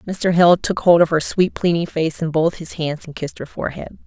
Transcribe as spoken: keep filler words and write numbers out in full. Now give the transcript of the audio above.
Mister Hill took hold of her sweet, pleading face in both his hands and kissed her forehead.